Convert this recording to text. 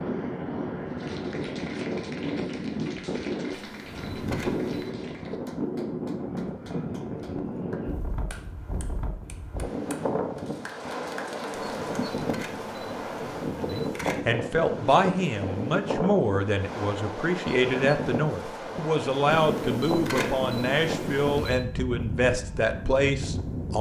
and felt by him much more than it was appreciated at the North. He was allowed to move upon Nashville and to invest that place